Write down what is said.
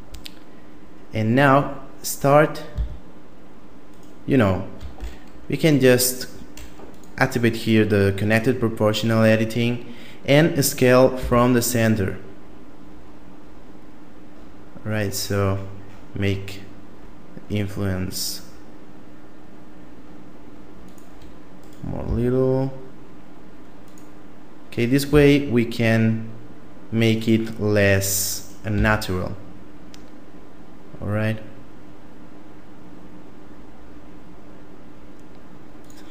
And now start, we can just activate here the connected proportional editing and scale from the center. Right, so make influence more little. Okay, this way we can make it less natural. All right.